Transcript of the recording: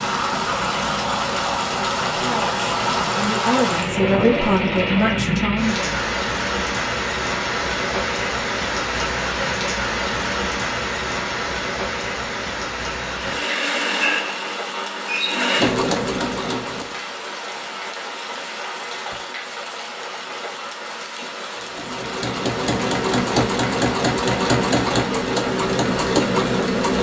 And the elegance of every part of it much charmed her.